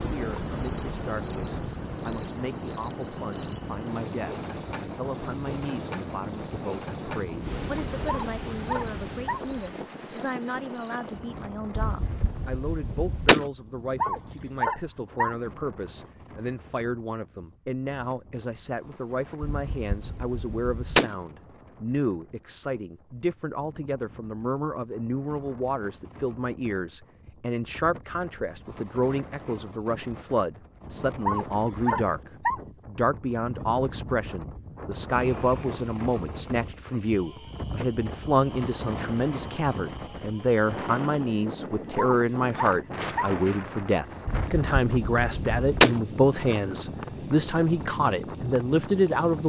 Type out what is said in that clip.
Here, amidst this darkness, I must make the awful plunge and find my death. I fell upon my knees on the bottom of the boat and prayed. What is the good of my being ruler of a great kingdom, if I am not even allowed to beat my own dog? I loaded both barrels of the rifle, keeping my pistol for another purpose, and then fired one of them. And now, as I sat with the rifle in my hands, I was aware of a sound. New, exciting, different altogether from the murmur of innumerable waters that filled my ears, and in sharp contrast with the droning echoes of the rushing flood. Suddenly all grew dark. Dark beyond all expression. The sky above was in a moment snatched from view. I had been flung into some tremendous cavern, and there, on my knees, with terror in my heart, I waited for death. The second time he grasped at it, and with both hands. This time he caught it, and then lifted it out of the